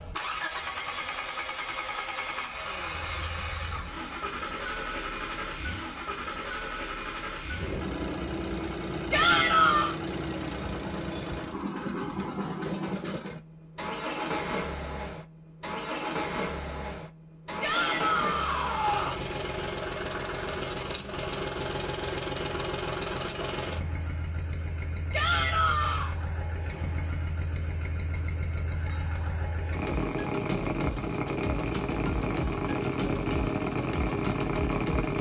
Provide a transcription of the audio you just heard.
(no speech)